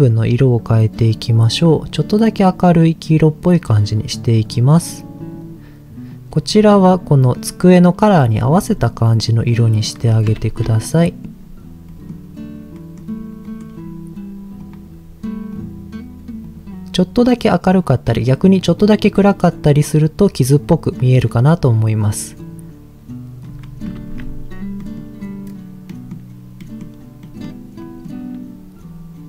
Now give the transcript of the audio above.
部分の色を変えていきましょう。ちょっとだけ明るい黄色っぽい感じにしていきます。こちらはこの机のカラーに合わせた感じの色にしてあげてください。ちょっとだけ明るかったり、逆にちょっとだけ暗かったりすると傷っぽく見えるかなと思います。